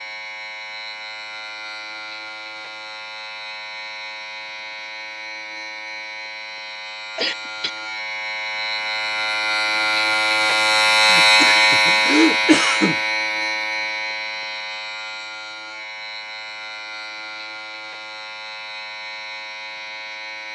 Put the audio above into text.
(no speech)